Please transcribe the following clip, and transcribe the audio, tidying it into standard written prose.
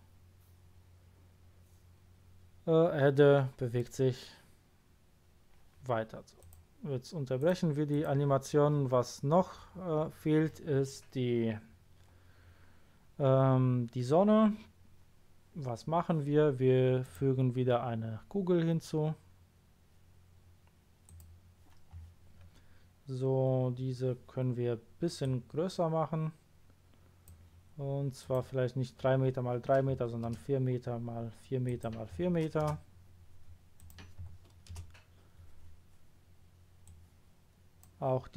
Adde bewegt sich weiter. Jetzt unterbrechen wir die Animation. Was noch fehlt, ist die Sonne. Was machen wir? Wir fügen wieder eine Kugel hinzu. So, diese können wir ein bisschen größer machen. Und zwar vielleicht nicht 3 Meter mal 3 Meter, sondern 4 Meter mal 4 Meter mal 4 Meter. Auch